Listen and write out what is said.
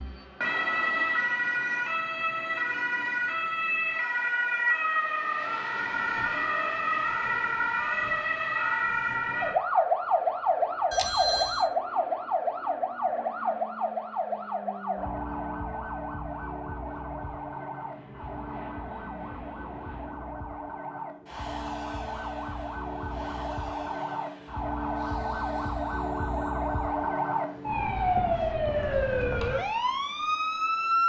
(no speech)